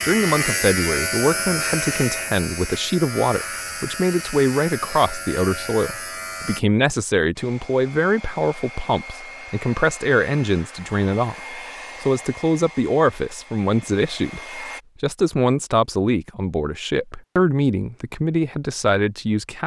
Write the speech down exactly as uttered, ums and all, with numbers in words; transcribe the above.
During the month of February, the workmen had to contend with a sheet of water, which made its way right across the outer soil. It became necessary to employ very powerful pumps and compressed air engines to drain it off, so as to close up the orifice from whence it issued, just as one stops a leak on board a ship. Third meeting, the committee had decided to use